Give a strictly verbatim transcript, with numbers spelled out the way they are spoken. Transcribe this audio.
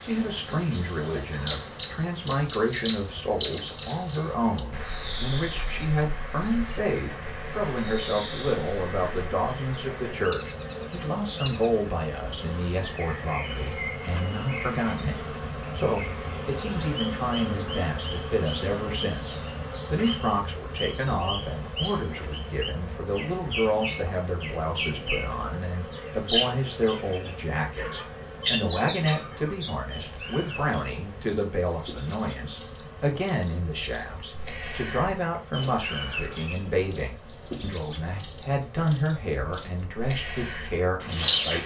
She had a strange religion of transmigration of souls all her own, in which she had firm faith, troubling herself little about the dogmas of the church. He'd lost some gold by us in the escort robbery, and not forgotten it. So, it seems he'd been trying his best to fit us ever since. The new frocks were taken off, and orders were given for the little girls to have their blouses put on, and the boys their old jackets, and the wagonette to be harnessed, with Brownie, to the bailiff's annoyance, again in the shafts, to drive out for mushroom picking and bathing. Drobna had done her hair and dressed with care and excitement.